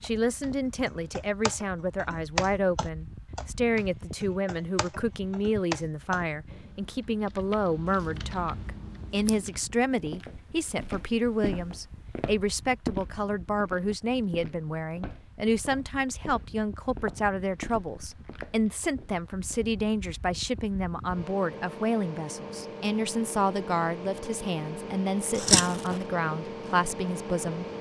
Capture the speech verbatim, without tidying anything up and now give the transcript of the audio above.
She listened intently to every sound with her eyes wide open, staring at the two women who were cooking mealies in the fire and keeping up a low, murmured talk. In his extremity, he sent for Peter Williams, a respectable colored barber whose name he had been wearing, and who sometimes helped young culprits out of their troubles, and sent them from city dangers by shipping them on board of whaling vessels. Anderson saw the guard lift his hands and then sit down on the ground, clasping his bosom.